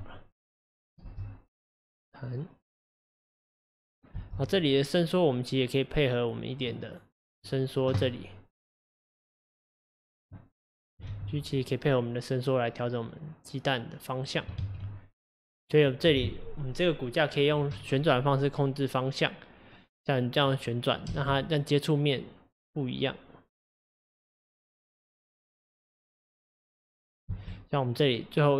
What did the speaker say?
弹。好，这里的伸缩我们其实也可以配合我们一点的伸缩，这里就其实可以配合我们的伸缩来调整我们鸡蛋的方向。所以这里我们这个骨架可以用旋转的方式控制方向，像这样旋转，让它让接触面不一样。像我们这里最后